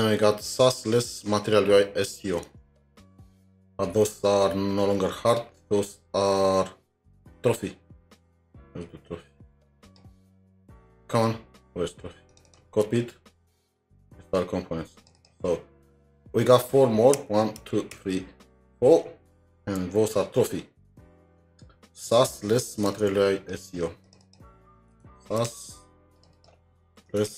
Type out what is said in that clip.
I got SAS, less material UI SEO. Those are no longer hard, those are trophy. Where's the trophy? Come on, where's trophy? Copy it. Install components. So we got 4 more. 1, 2, 3, 4. And those are trophy. SAS less material UI SEO. SAS less